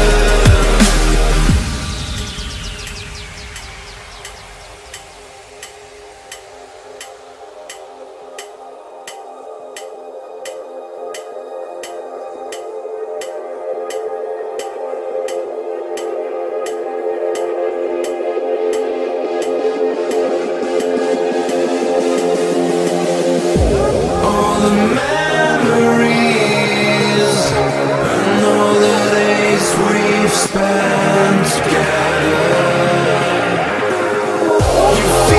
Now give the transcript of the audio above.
Spent together.